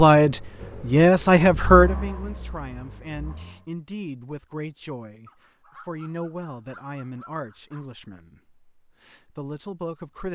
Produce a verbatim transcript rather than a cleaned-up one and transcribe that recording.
replied, "Yes, I have heard of England's triumph, and indeed with great joy, for you know well that I am an arch Englishman." The little book of criticism